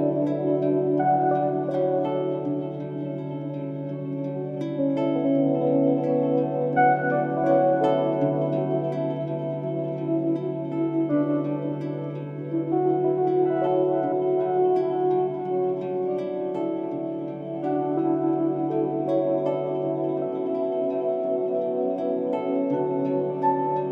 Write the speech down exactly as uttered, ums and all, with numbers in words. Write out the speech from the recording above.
(no speech)